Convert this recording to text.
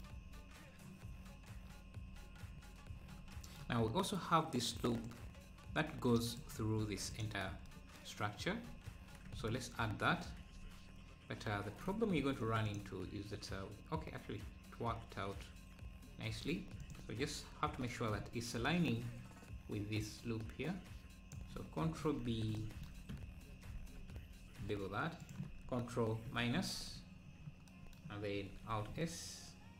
Now we also have this loop that goes through this entire structure, so let's add that. But the problem you're going to run into is that okay, actually it worked out nicely, so just have to make sure that it's aligning with this loop here. So Control B below that, Control minus, and then Alt S,